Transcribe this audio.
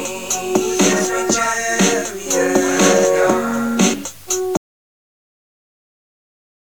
(no speech)